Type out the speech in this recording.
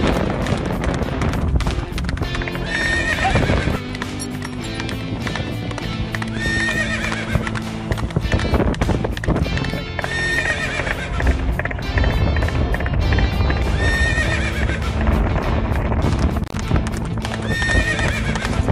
(no speech)